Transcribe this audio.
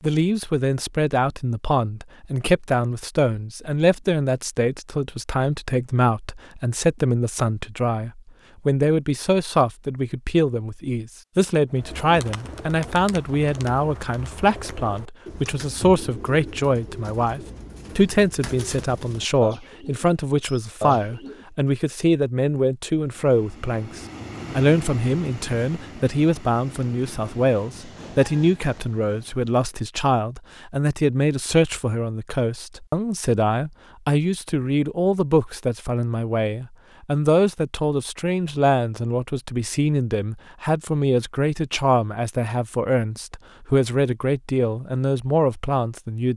The leaves were then spread out in the pond and kept down with stones and left there in that state till it was time to take them out and set them in the sun to dry, when they would be so soft that we could peel them with ease. This led me to try them, and I found that we had now a kind of flax plant, which was a source of great joy to my wife. 2 tents had been set up on the shore, in front of which was a fire, and we could see that men went to and fro with planks. I learned from him, in turn, that he was bound for New South Wales, that he knew Captain Rose, who had lost his child, and that he had made a search for her on the coast. Said I used to read all the books that fell in my way, and those that told of strange lands and what was to be seen in them had for me as great a charm as they have for Ernst, who has read a great deal and knows more of plants than you